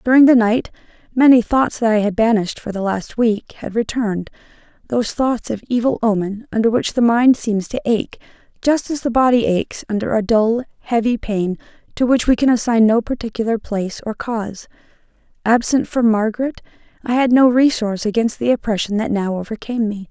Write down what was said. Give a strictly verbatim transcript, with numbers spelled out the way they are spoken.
During the night, many thoughts that I had banished for the last week had returned, those thoughts of evil omen under which the mind seems to ache, just as the body aches under a dull, heavy pain to which we can assign no particular place or cause. Absent from Margaret, I had no resource against the oppression that now overcame me.